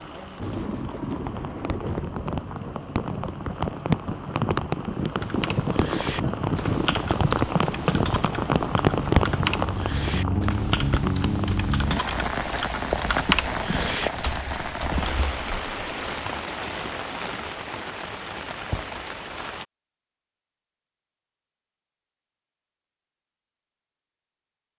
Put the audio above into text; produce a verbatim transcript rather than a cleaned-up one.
(no speech)